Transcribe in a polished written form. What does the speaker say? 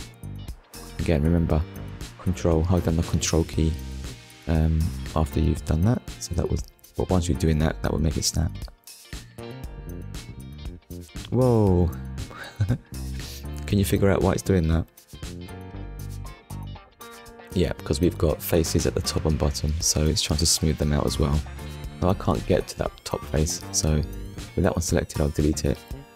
Again, remember, hold down the control key after you've done that. So that would, but once you're doing that, that would make it snap. Whoa! Can you figure out why it's doing that? Yeah, because we've got faces at the top and bottom, so it's trying to smooth them out as well. Now I can't get to that top face, so with that one selected, I'll delete it.